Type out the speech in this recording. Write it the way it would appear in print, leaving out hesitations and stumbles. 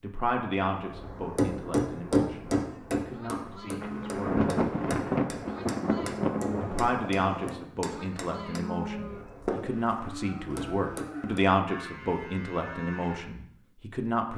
Deprived of the objects of both intellect and emotion, he could not proceed to his work. Deprived of the objects of both intellect and emotion, he could not proceed to his work. Deprived of the objects of both intellect and emotion, he could not